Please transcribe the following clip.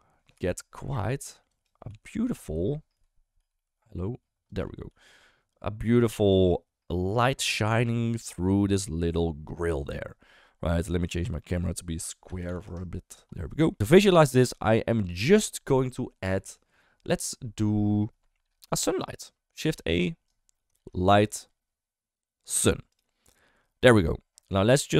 get quite a beautiful, hello, there we go, a beautiful light shining through this little grill there. Right, let me change my camera to be square for a bit. There we go. To visualize this, I am just going to add, let's do a sunlight. Shift A, light, sun. There we go. Now let's just